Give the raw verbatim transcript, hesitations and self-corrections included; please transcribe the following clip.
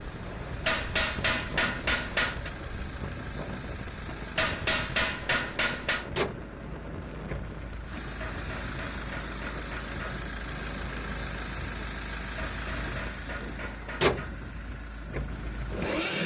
(no speech)